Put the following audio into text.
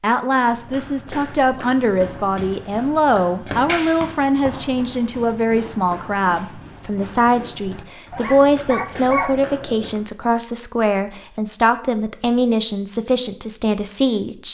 At last this is tucked up under its body, and lo, our little friend has changed into a very small crab. From the side street, the boys built snow fortifications across the square and stocked them with ammunition sufficient to stand a siege.